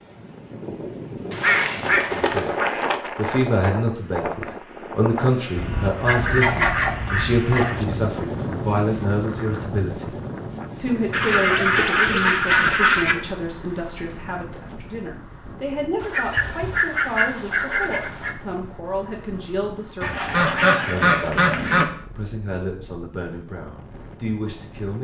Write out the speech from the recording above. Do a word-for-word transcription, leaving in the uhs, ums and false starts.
The fever had not abated. On the contrary, her eyes glistened, and she appeared to be suffering from violent nervous irritability. Two had clearly indignantly moved their suspicion of each other's industrious habits after dinner. They had never got quite so far as this before. Some quarrel had congealed the surface. "Madame Valentine," pressing her lips on the burning brow, "do you wish to kill me?"